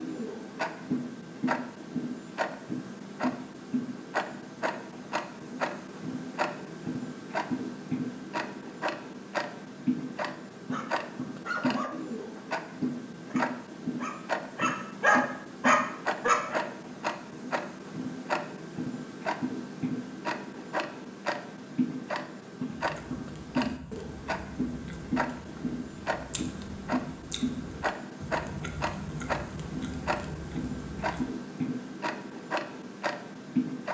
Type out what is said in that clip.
(no speech)